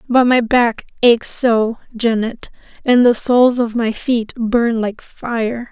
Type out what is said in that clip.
But my back aches so, Janet, and the soles of my feet burn like fire.